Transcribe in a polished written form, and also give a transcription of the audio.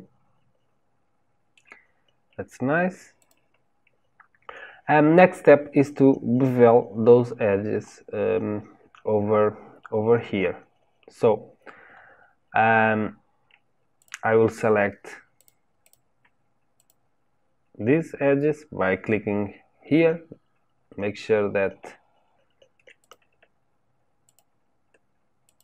That's nice. Next step is to bevel those edges over here. So I will select these edges by clicking here. Make sure that